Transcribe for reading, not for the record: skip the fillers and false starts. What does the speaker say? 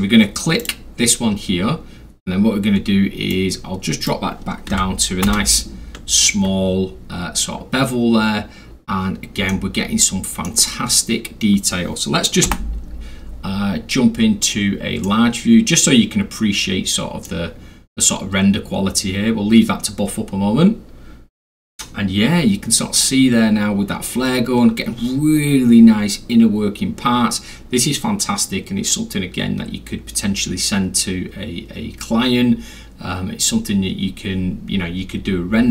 We're going to click this one here, and then what we're going to do is I'll just drop that back down to a nice small sort of bevel there, and again we're getting some fantastic detail. So let's just jump into a large view just so you can appreciate sort of the sort of render quality here. We'll leave that to buff up a moment. And yeah, you can sort of see there now with that flare gun, getting really nice inner working parts. This is fantastic, and it's something again that you could potentially send to a client. It's something that you can, you know, you could do a render